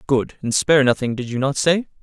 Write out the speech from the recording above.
Good, and spare nothing, did you not say?